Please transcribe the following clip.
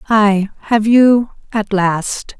Hi, have you, at last,